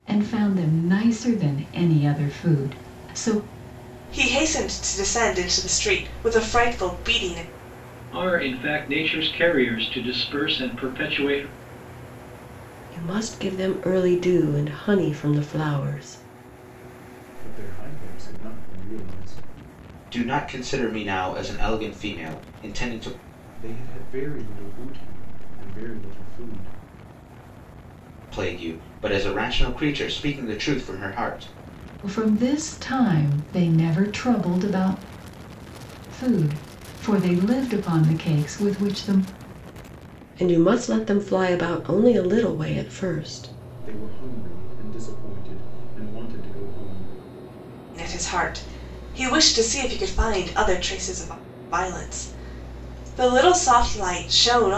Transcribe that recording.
and found them nicer than any other food. So he hastened to descend into the street with a frightful beating. Are in fact nature's carriers to disperse and perpetuate. You must give them early dew and honey from the flowers. But their hind legs had not been realized. Do not consider me now as an elegant female, intending to... They had had very little booty and very little food. Plague you, but as a rational creature speaking the truth from her heart. From this time they never troubled about food, for they lived upon the cakes with which them... And you must let them fly about only a little way at first. They were hungry and disappointed and wanted to go home. At his heart, he wished to see if he could find other traces of violence. The little soft light shone